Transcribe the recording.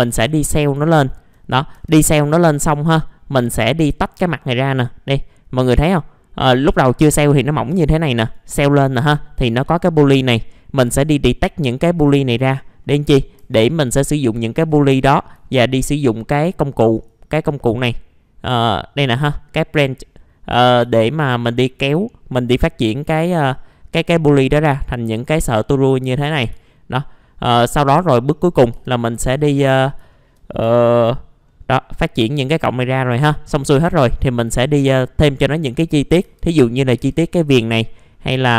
mình sẽ đi sell nó lên. Đó, đi sell nó lên xong ha, mình sẽ đi tách cái mặt này ra nè. Đây, mọi người thấy không? Lúc đầu chưa sell thì nó mỏng như thế này nè, sell lên nè ha, thì nó có cái bully này. Mình sẽ đi detect những cái bully này ra để làm chi? Để mình sẽ sử dụng những cái bully đó và đi sử dụng cái công cụ này. Đây nè ha, cái branch để mà mình đi kéo, mình đi phát triển cái bully đó ra thành những cái sợi tua rua như thế này. Đó. Sau đó rồi bước cuối cùng là mình sẽ đi đó, phát triển những cái cộng này ra rồi ha. Xong xuôi hết rồi thì mình sẽ đi thêm cho nó những cái chi tiết. Thí dụ như là chi tiết cái viền này, hay là